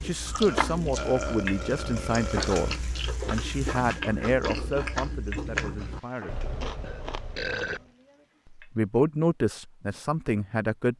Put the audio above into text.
She stood somewhat awkwardly just inside the door, and she had an air of self-confidence that was inspiring. We both noticed that something had occurred